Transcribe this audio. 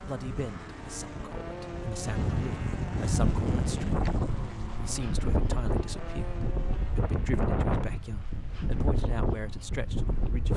Bloody Bend, as some call it, in the Samuel River, as some call that stream. He seems to have entirely disappeared. It had been driven into his backyard, and pointed out where it had stretched along the ridge.